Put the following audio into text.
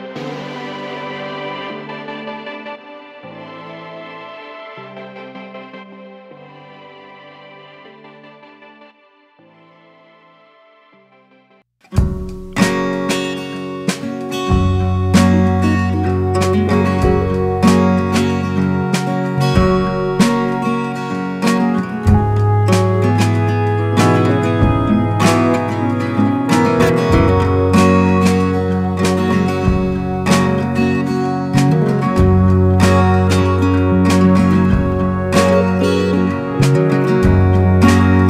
(no speech)